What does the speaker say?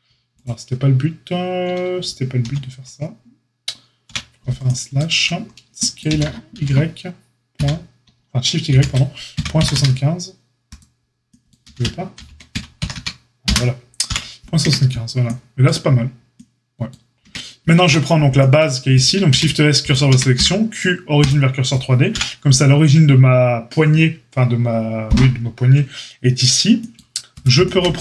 Alors, c'était pas le but de faire ça. On va faire un slash scale y, enfin shift y, pardon, .75. Je veux pas. Voilà. .75, voilà. Et là, c'est pas mal. Ouais. Maintenant, je prends donc la base qui est ici, donc Shift S, curseur de sélection, Q, origine vers curseur 3D. Comme ça, l'origine de ma poignée, enfin de ma poignée est ici. Je peux reprendre